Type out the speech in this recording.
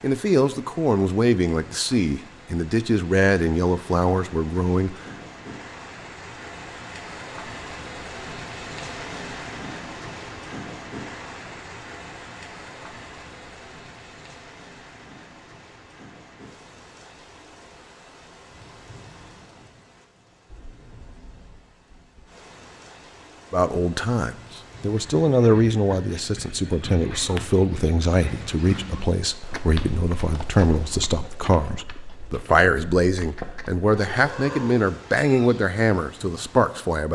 In the fields, the corn was waving like the sea. In the ditches, red and yellow flowers were growing. About old times. There was still another reason why the assistant superintendent was so filled with anxiety to reach a place where he could notify the terminals to stop the cars. The fire is blazing, and where the half-naked men are banging with their hammers till the sparks fly about.